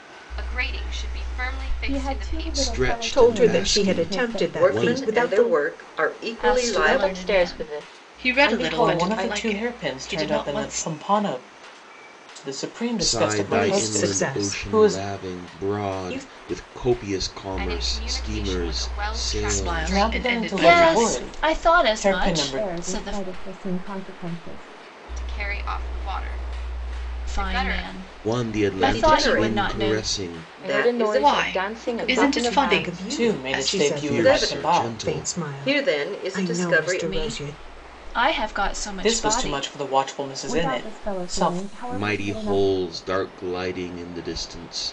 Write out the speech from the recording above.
A grating should be firmly fixed in the pavement. Told her that she had attempted that feat without their work are equally liable. Upstairs with it. He read a little and one of the 2 hairpins turned up in a pompano. To the supreme disgust of my success. Who is broad with copious commerce, schemers, sales. Yes, I thought as much. Said the to carry off the water. Fine man. One the Atlantic caressing. Why? Isn't it funny? 2 made its debut in Russian. Here then is a discovery of me. I have got so much This was too much for the watchful Mrs. Innet. Mighty holes dark gliding in the distance.